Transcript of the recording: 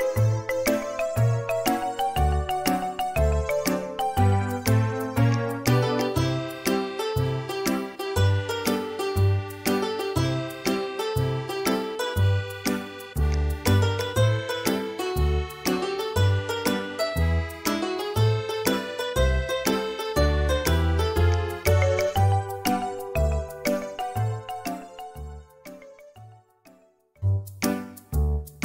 (no speech)